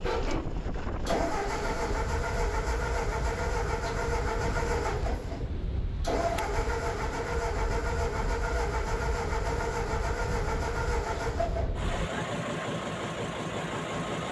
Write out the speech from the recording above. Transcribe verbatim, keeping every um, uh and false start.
(no speech)